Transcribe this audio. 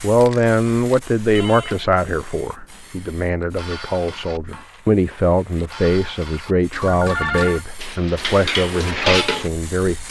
Well then, what did they march us out here for? He demanded of the tall soldier, when he felt in the face of his great trial of a babe, and the flesh over his heart seemed very